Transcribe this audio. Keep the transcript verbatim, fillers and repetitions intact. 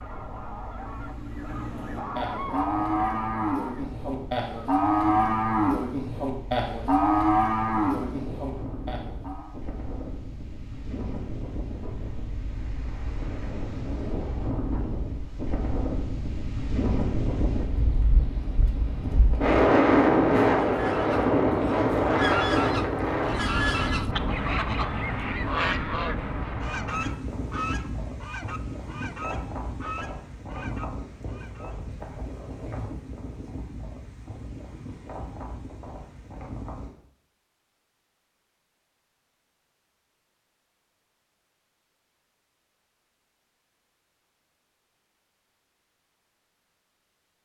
(no speech)